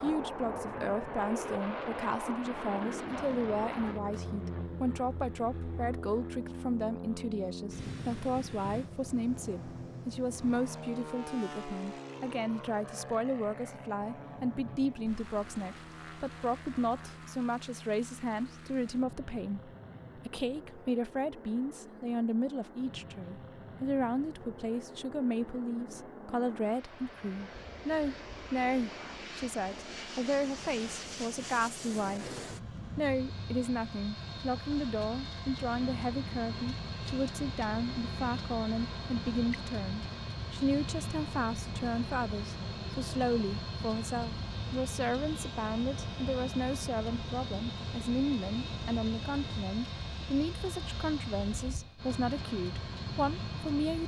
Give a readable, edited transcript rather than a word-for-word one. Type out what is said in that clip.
Huge blocks of earth-bound stone were cast into the furnace until they were in a white heat. When drop by drop, red gold trickled from them into the ashes. Now Thor's wife was named Sif, and she was most beautiful to look upon. Again he tried to spoil her work as a fly and bit deeply into Brok's neck, but Brok would not so much as raise his hand to rid him of the pain. A cake made of red beans lay on the middle of each tray, and around it were placed sugar maple leaves, colored red and green. "No, no," she said, although her face was a ghastly white. "No, it is nothing." Locking the door and drawing the heavy curtain, she would sit down in the far corner and begin to turn. She knew just how fast to turn for others, so slowly for herself. Where servants abounded and there was no servant problem, as in England and on the continent, the need for such contrivances was not acute. One for mere